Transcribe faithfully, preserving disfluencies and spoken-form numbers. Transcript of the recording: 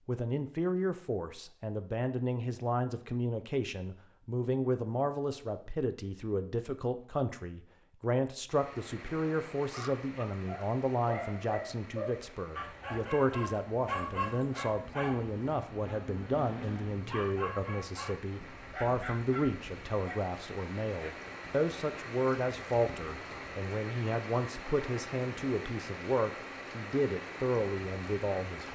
With an inferior force, and abandoning his lines of communication, moving with marvelous rapidity through a difficult country, Grant struck the superior forces of the enemy on the line from Jackson to Vicksburg. The authorities at Washington then saw plainly enough what had been done in the interior of Mississippi, far from the reach of telegraphs or mail. No such word as falter, and when he had once put his hand to a piece of work, he did it thoroughly and with all his heart.